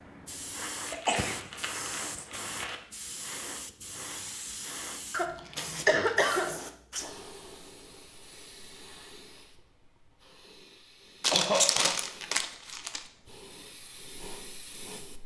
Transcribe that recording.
(no speech)